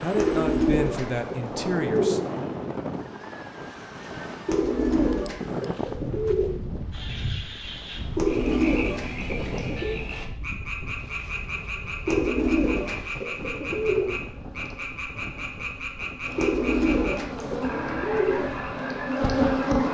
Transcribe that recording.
Had it not been for that interior...